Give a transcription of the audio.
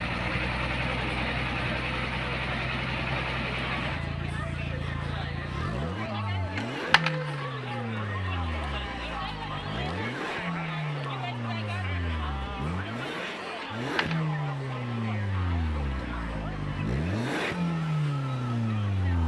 (no speech)